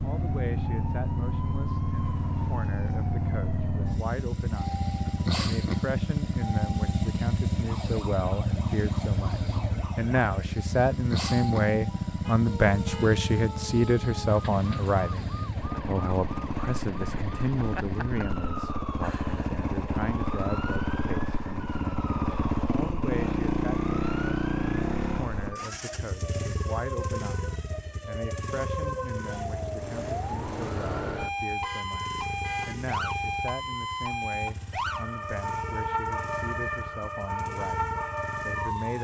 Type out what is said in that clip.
All the way she had sat motionless in a corner of the coach with wide open eyes, and the expression in them which the Countess knew so well and feared so much. And now she sat in the same way on the bench where she had seated herself on arriving. "Oh, how oppressive this continual delirium is," thought Prince Andrew, trying to drive the face from his imagination. All the way she had sat motionless in a corner of the coach with wide open eyes, and the expression in them which the Countess knew so well and feared so much. And now she sat in the same way on the bench where she had seated herself on arriving. They had been made